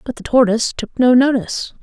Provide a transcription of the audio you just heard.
But the tortoise took no notice.